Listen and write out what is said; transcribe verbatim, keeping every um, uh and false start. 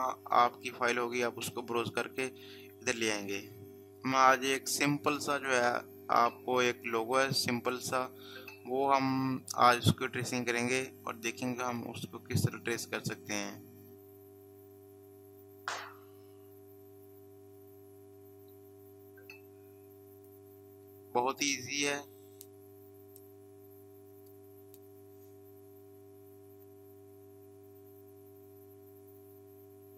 आपकी फाइल होगी, आप उसको ब्राउज करके इधर ले आएंगे। हम आज एक सिंपल सा जो है आपको एक लोगो है सिंपल सा, वो हम आज उसको ट्रेसिंग करेंगे और देखेंगे हम उसको किस तरह ट्रेस कर सकते हैं। बहुत ही इजी है।